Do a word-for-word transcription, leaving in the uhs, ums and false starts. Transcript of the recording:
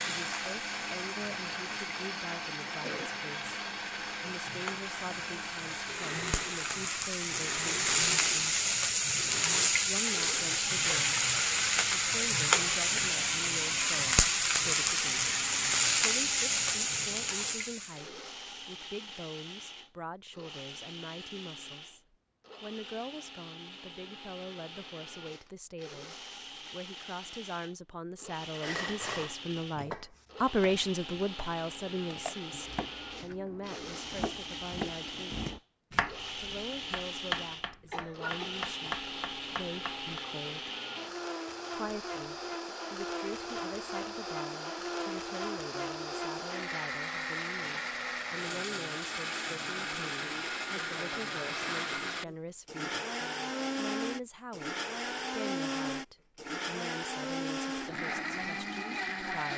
Despite anger and hatred grew dark in the giant's face, and the stranger saw the big hands clenched and the huge flame go into the darkness. Young Matt went to the door. The stranger, whom Joe had met on the old trail, stood at the gate. Fully six feet four inches in height, with big bones, broad shoulders, and mighty muscles. When the girl was gone, the big fellow led the horse away to the stable, where he crossed his arms upon the saddle and hid his face from the light. Operations at the woodpile suddenly ceased, and young Matt was first at the barnyard gate. The lower hills were wrapped as in a winding sheet, vague and cold. Quietly, he withdrew to the other side of the barn, to return later when the saddle and bridle had been removed, and the young man stood stroking the pony, as the little horse licked his generous feet. "My name is Howitt, Daniel Howitt," the man said in answer to the host's question. "Pride